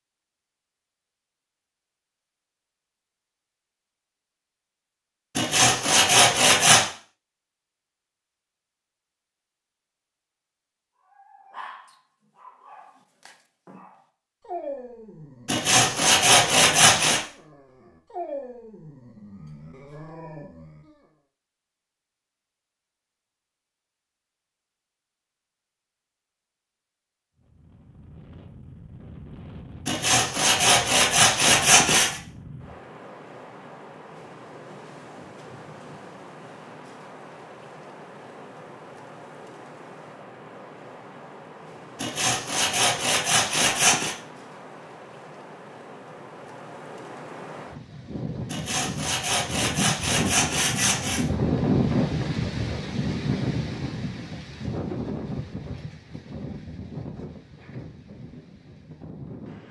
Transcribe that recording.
(no speech)